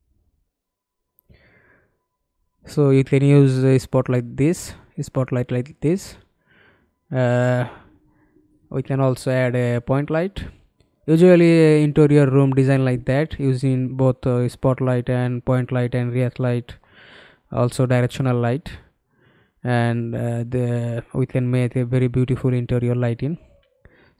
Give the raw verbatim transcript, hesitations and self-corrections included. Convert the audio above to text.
So you can use a spotlight this spotlight like this. Uh, we can also add a point light. Usually interior room design like that, using both uh, spotlight and point light and rear light, also directional light, and uh, the we can make a very beautiful interior lighting.